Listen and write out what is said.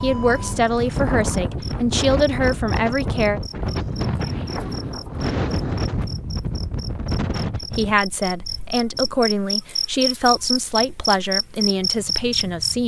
He had worked steadily for her sake and shielded her from every care. He had said, and accordingly, she had felt some slight pleasure in the anticipation of seeing